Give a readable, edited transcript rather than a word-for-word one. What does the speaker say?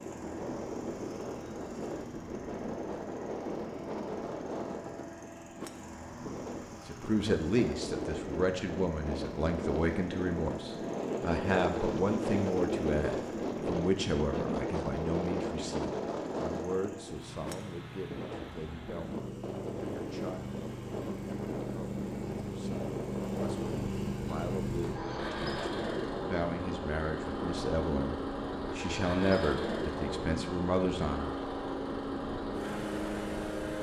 It proves at least that this wretched woman is at length awakened to remorse. I have but one thing more to add, from which, however, I can by no means recede. My word so solemnly given to Lady Belmont and her child, vowing his marriage with Miss Evelyn, she shall never, at the expense of her mother's honor,